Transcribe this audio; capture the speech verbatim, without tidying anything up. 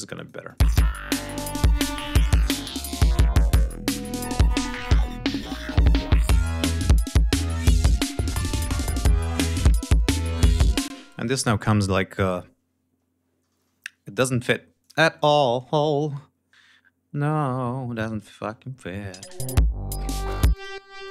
is going to be better. And this now comes like, uh, it doesn't fit at all. No, it doesn't fucking fit.